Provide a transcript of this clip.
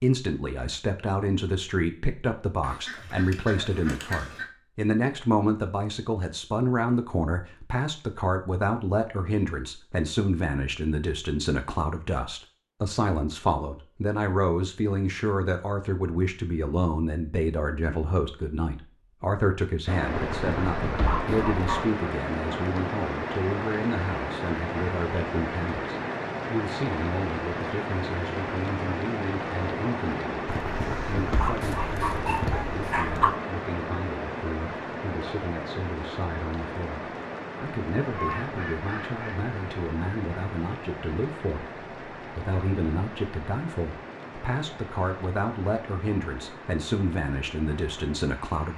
Instantly, I stepped out into the street, picked up the box, and replaced it in the cart. In the next moment, the bicycle had spun round the corner, past the cart without let or hindrance, and soon vanished in the distance in a cloud of dust. A silence followed. Then I rose, feeling sure that Arthur would wish to be alone, and bade our gentle host good night. Arthur took his hand, but said nothing, nor did he speak again as we went home, till we were in the house and had lit our bedroom candles. You'll see in a moment what the difference is between convenient and inconvenient. When fighting looking behind after he was sitting at Cinder's side on the floor. I could never be happy with my child married to a man without an object to live for, without even an object to die for. Passed the cart without let or hindrance, and soon vanished in the distance in a cloud of